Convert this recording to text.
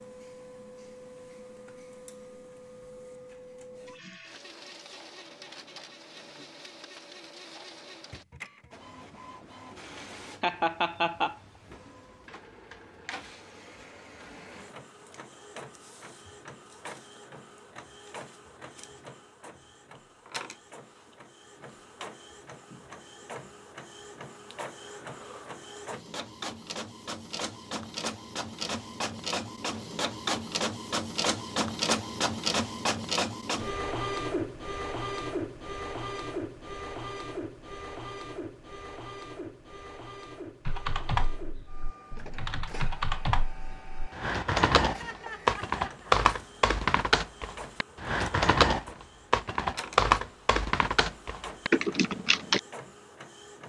(no speech)